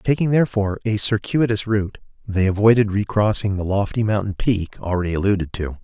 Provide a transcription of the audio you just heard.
Taking therefore a circuitous route, they avoided recrossing the lofty mountain peak already alluded to.